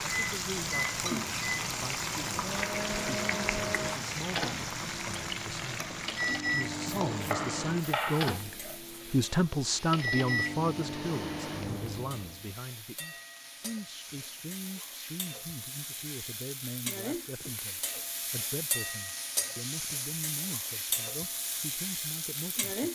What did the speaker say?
His song is the sound of going, whose temples stand beyond the farthest hills and his lands behind the east. A strange thing to interfere with a dead man's last resting place. A dreadful thing. There must have been the knowledge, said Sparrow. He came to market milk.